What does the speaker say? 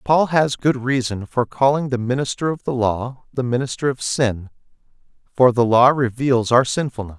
Paul has good reason for calling the minister of the law the minister of sin, for the law reveals our sinfulness.